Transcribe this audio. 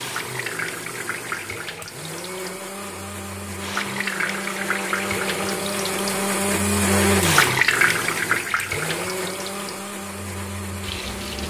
(no speech)